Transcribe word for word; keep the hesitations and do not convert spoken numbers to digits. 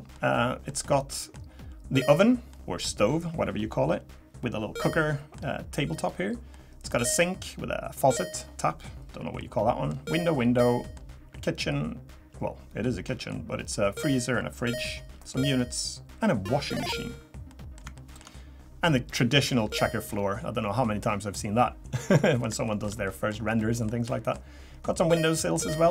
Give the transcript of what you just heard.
Uh, it's got the oven, or stove, whatever you call it, with a little cooker uh, tabletop here. It's got a sink with a faucet tap, don't know what you call that one. Window, window, kitchen, well, it is a kitchen, but it's a freezer and a fridge, some units, and a washing machine. And the traditional checker floor. I don't know how many times I've seen that when someone does their first renders and things like that. Got some windowsills as well.